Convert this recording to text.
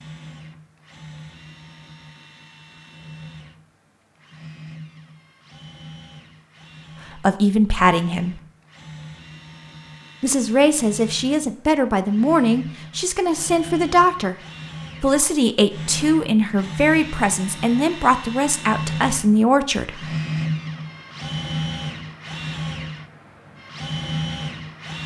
of even patting him. Mrs. Ray says if she isn't better by the morning, she's going to send for the doctor. Felicity ate 2 in her very presence and then brought the rest out to us in the orchard.